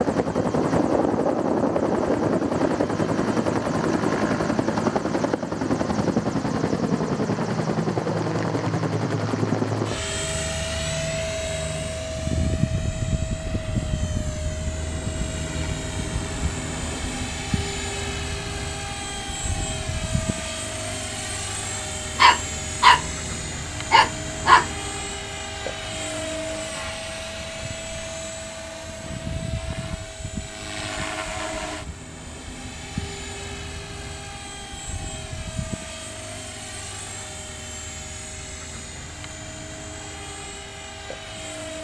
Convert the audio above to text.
(no speech)